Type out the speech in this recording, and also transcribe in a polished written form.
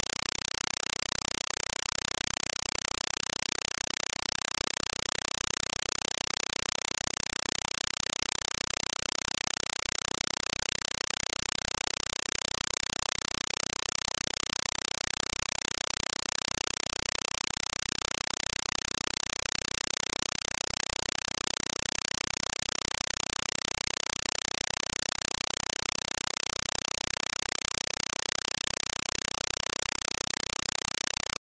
(no speech)